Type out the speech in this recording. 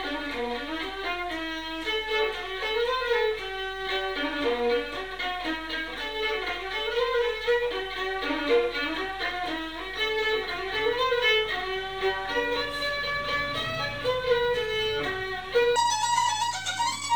(no speech)